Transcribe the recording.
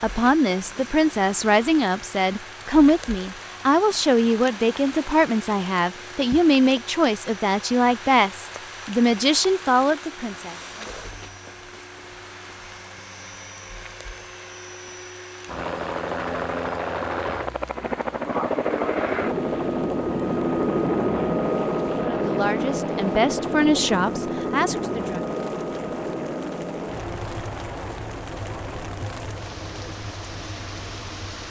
Upon this, the princess, rising up, said, "Come with me. I will show you what vacant apartments I have, that you may make choice of that you like best." The magician followed the princess. The largest and best furnished shops, asked the druggist.